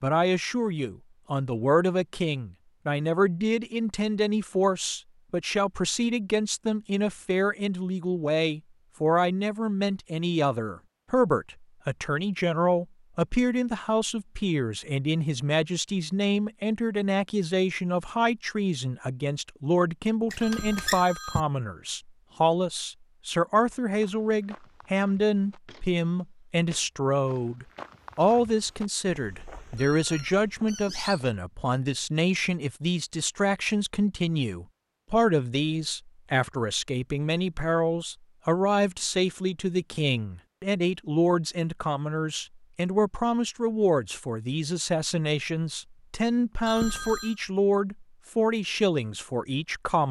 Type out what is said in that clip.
But I assure you, on the word of a king, I never did intend any force, but shall proceed against them in a fair and legal way, for I never meant any other." Herbert, Attorney General, appeared in the House of Peers and in His Majesty's name entered an accusation of high treason against Lord Kimbolton and 5 commoners, Hollis, Sir Arthur Hazelrig, Hampden, Pym, and Strode. All this considered, there is a judgment of heaven upon this nation if these distractions continue. Part of these, after escaping many perils, arrived safely to the king, and 8 lords and commoners, and were promised rewards for these assassinations, £10 for each lord, 40 shillings for each commoner.